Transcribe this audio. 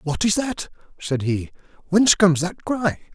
"What is that?" said he. "Whence comes that cry?"